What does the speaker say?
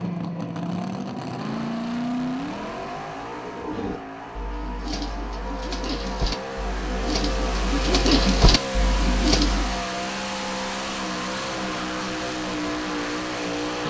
(no speech)